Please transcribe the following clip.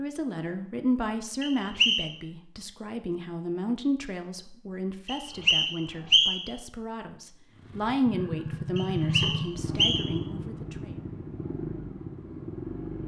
There is a letter written by Sir Matthew Begbie describing how the mountain trails were infested that winter by desperados, lying in wait for the miners who came staggering over the trail.